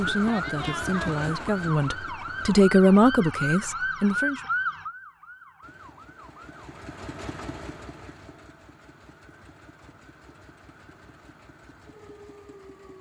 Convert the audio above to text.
not that of centralized government. To take a remarkable case, in the French...